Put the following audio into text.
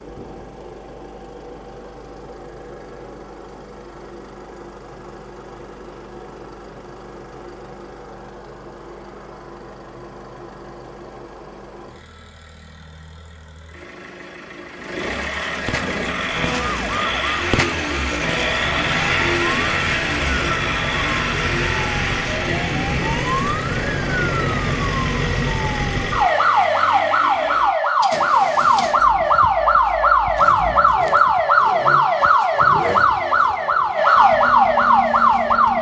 (no speech)